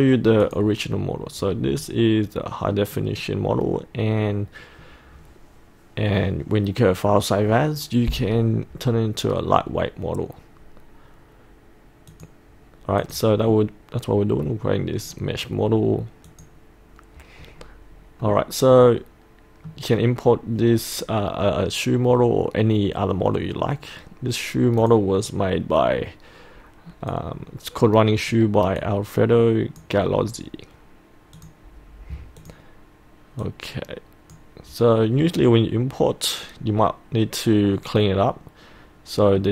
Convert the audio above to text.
you the original model. So this is the high definition model, and when you get a file size as, you can turn it into a lightweight model. Alright, so that's what we're doing. We're creating this mesh model. Alright, so you can import this a shoe model or any other model you like. This shoe model was made by it's called Running Shoe by Alfredo Galozzi. Okay, so usually when you import, you might need to clean it up. So